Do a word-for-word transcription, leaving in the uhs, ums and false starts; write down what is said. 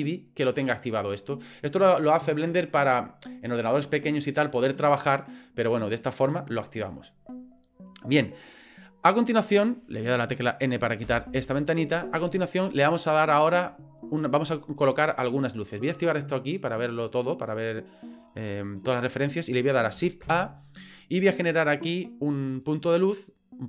que lo tenga activado esto. Esto lo, lo hace Blender para, en ordenadores pequeños y tal, poder trabajar, pero bueno, de esta forma lo activamos. Bien, a continuación, le voy a dar la tecla N para quitar esta ventanita. A continuación le vamos a dar ahora, una, vamos a colocar algunas luces. Voy a activar esto aquí para verlo todo, para ver eh, todas las referencias, y le voy a dar a Shift A y voy a generar aquí un punto de luz